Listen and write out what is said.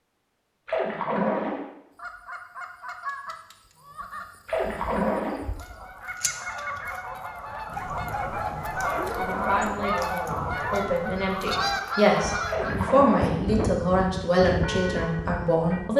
Open and empty. Yes, before my little orange dweller children are born,